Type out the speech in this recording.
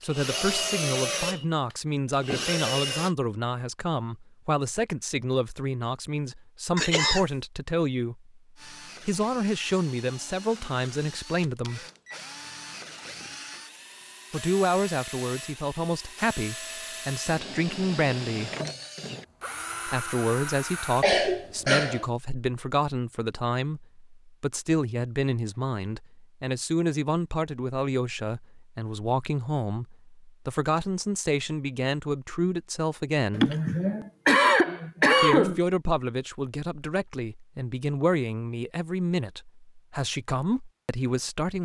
so that the first signal of 5 knocks means Agrafena Alexandrovna has come, while the second signal of 3 knocks means something important to tell you. His Honor has shown me them several times and explained them. For 2 hours afterwards, he felt almost happy and sat drinking brandy. Afterwards, as he talked, Smerdjikov had been forgotten for the time, but still he had been in his mind, and as soon as Ivan parted with Alyosha and was walking home, the forgotten sensation began to obtrude itself again. Here, Fyodor Pavlovitch will get up directly and begin worrying me every minute. Has she come? That he was starting